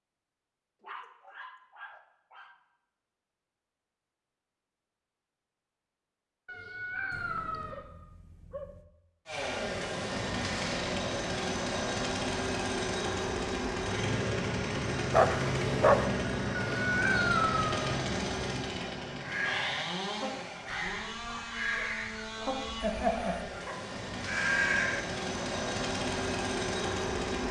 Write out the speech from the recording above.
(no speech)